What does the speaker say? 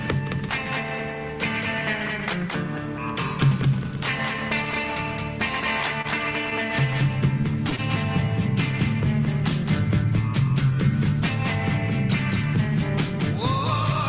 (no speech)